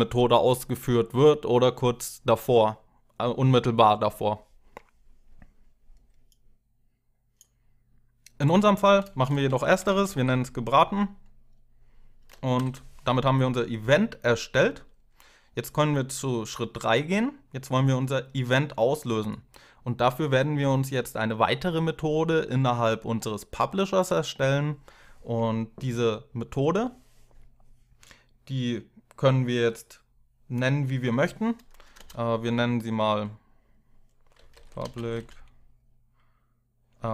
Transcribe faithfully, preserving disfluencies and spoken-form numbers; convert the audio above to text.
Methode ausgeführt wird oder kurz davor, äh, unmittelbar davor. In unserem Fall machen wir jedoch ersteres, wir nennen es gebraten und damit haben wir unser Event erstellt. Jetzt können wir zu Schritt drei gehen, jetzt wollen wir unser Event auslösen und dafür werden wir uns jetzt eine weitere Methode innerhalb unseres Publishers erstellen und diese Methode, die können wir jetzt nennen, wie wir möchten. Äh, wir nennen sie mal Public